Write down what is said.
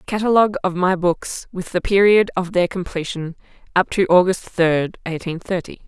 Catalogue of my books with the period of their completion up to August 3rd, 1830.